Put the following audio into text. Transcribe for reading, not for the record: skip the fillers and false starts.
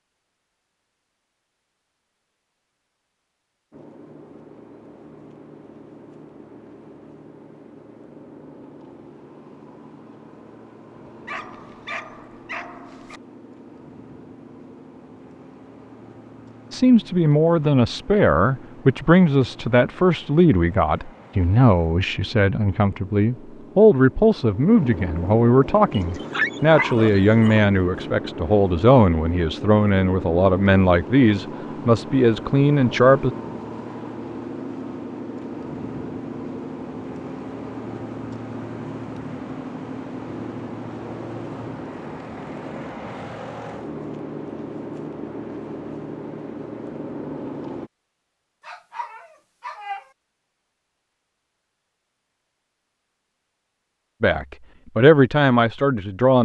Seems to be more than a spare, which brings us to that first lead we got. You know, she said uncomfortably, old Repulsive moved again while we were talking. Naturally, a young man who expects to hold his own when he is thrown in with a lot of men like these must be as clean and sharp as... back. But every time I started to draw